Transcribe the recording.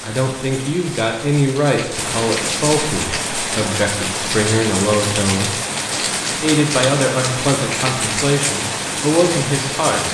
I don't think you've got any right to call it faulty, objected Springer in a low tone. Aided by other unpleasant contemplations, awoke in his heart